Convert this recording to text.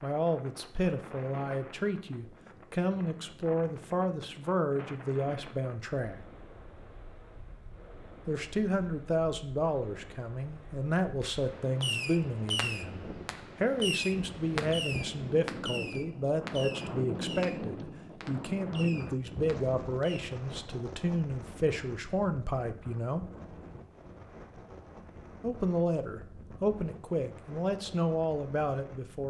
Well, it's pitiful I entreat you, come and explore the farthest verge of the icebound track. There's $200,000 coming, and that will set things booming again. Harry seems to be having some difficulty, but that's to be expected. You can't move these big operations to the tune of Fisher's hornpipe, you know. Open the letter. Open it quick, and let's know all about it before